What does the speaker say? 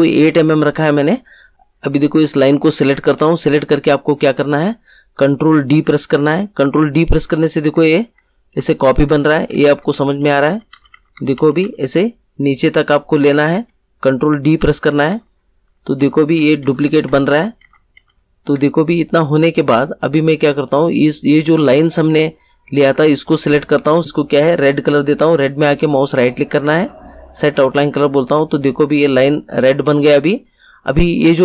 8 mm रखा है मैंने। अभी देखो इस लाइन को सिलेक्ट करता हूँ। सिलेक्ट करके आपको क्या करना है, कंट्रोल डी प्रेस करना है। कंट्रोल डी प्रेस करने से देखो ये ऐसे कॉपी बन रहा है, ये आपको समझ में आ रहा है। देखो अभी ऐसे नीचे तक आपको लेना है, कंट्रोल डी प्रेस करना है। तो देखो भी ये डुप्लीकेट बन रहा है। तो देखो भी इतना होने के बाद अभी मैं क्या करता हूँ, ये जो लाइन्स हमने लिया था इसको सिलेक्ट करता हूँ। इसको क्या है, रेड कलर देता हूँ। रेड में आके माउस राइट क्लिक करना है, सेट आउटलाइन कलर बोलता हूँ। तो देखो भी ये लाइन रेड बन गया। अभी ये जो